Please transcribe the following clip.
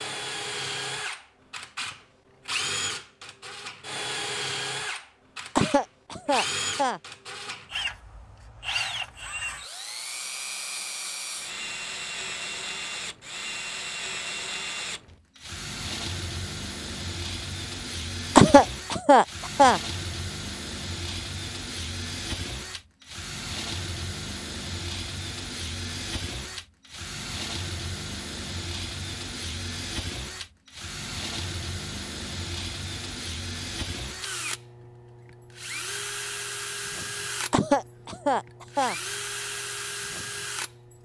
(no speech)